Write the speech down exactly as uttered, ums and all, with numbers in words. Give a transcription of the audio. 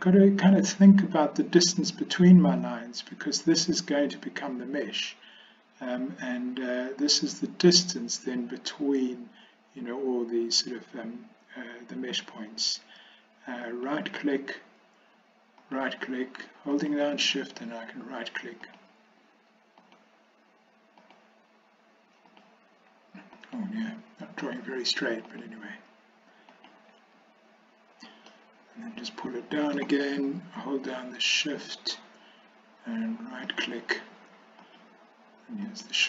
got to kind of think about the distance between my lines, because this is going to become the mesh, um, and uh, this is the distance then between, you know, all these sort of um, uh, the mesh points. Uh, right click, right click, holding down shift, and I can right click. Oh yeah, not drawing very straight, but anyway. And then just pull it down again, hold down the shift and right click, and here's the